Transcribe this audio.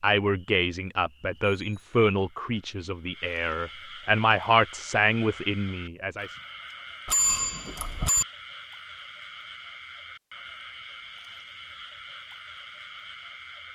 I were gazing up at those infernal creatures of the air, and my heart sang within me as I...